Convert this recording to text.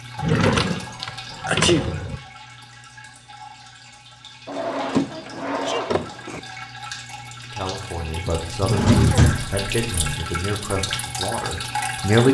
Achoo. California, but southern Connecticut, with the near presence of water, nearly